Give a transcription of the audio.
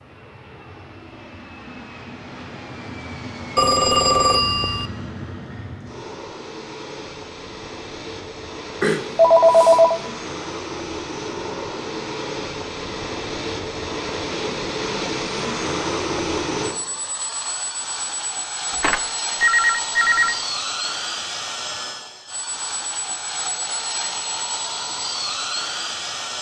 (no speech)